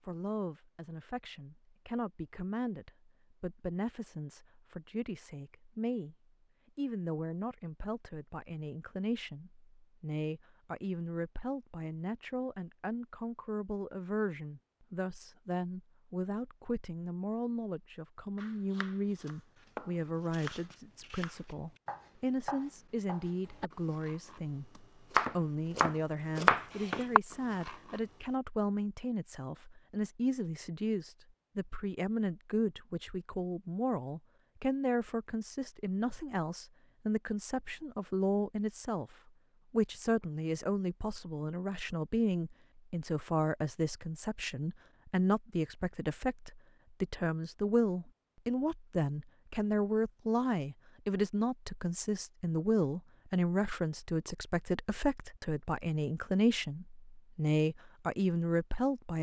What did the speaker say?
For love, as an affection, cannot be commanded, but beneficence for duty's sake may, even though we are not impelled to it by any inclination, nay, are even repelled by a natural and unconquerable aversion. Thus, then, without quitting the moral knowledge of common human reason, we have arrived at its principle. Innocence is indeed a glorious thing. Only, on the other hand, it is very sad that it cannot well maintain itself, and is easily seduced. The preeminent good which we call moral can therefore consist in nothing else than the conception of law in itself, which certainly is only possible in a rational being, in so far as this conception, and not the expected effect, determines the will. In what, then, can their worth lie, if it is not to consist in the will, and in reference to its expected effect to it by any inclination, nay, are even repelled by